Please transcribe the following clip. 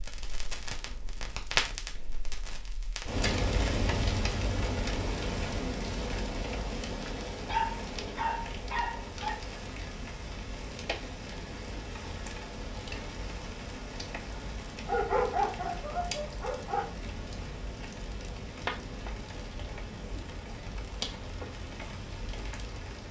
(no speech)